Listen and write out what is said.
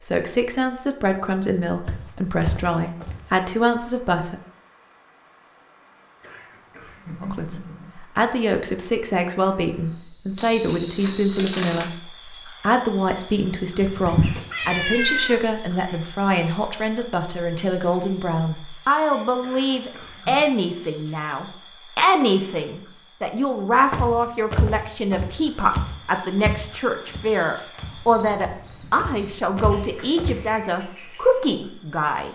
Soak 6 ounces of breadcrumbs in milk and press dry. Add 2 ounces of butter. Add the yolks of 6 eggs well beaten and flavour with a teaspoonful of vanilla. Add the whites beaten to a stiff froth. Add a pinch of sugar and let them fry in hot rendered butter until a golden brown. I'll believe anything now, anything, that you'll raffle off your collection of teapots at the next church fair, or that I shall go to Egypt as a cookie guide.